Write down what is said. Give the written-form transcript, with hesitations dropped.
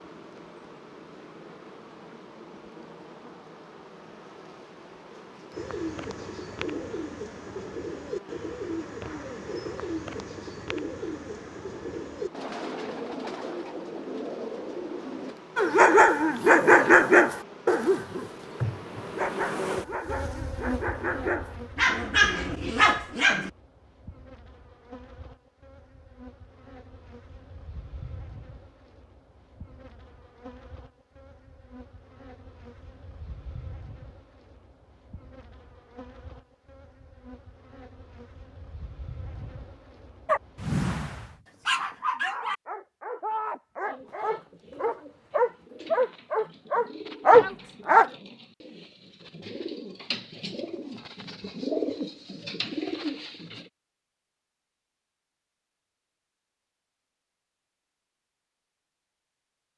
(no speech)